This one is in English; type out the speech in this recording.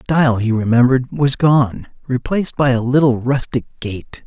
dial, he remembered, was gone, replaced by a little rustic gate.